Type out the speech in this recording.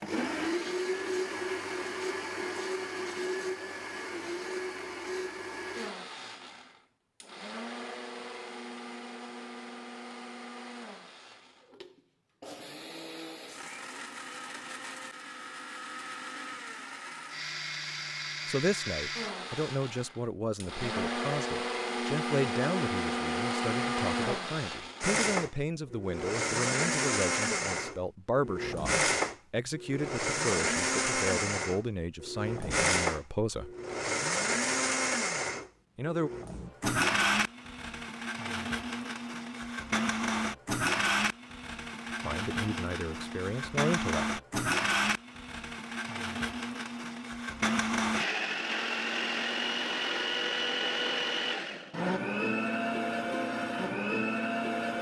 So this night, I don't know just what it was in the paper that caused it. Jeff laid down what he was reading and started to talk about Frankie. Painted on the panes of the window is the remains of a legend that once spelt barber shop, executed with the flourishes that prevailed in the golden age of sign painting in Mariposa. You know, Find that need neither experience nor intellect.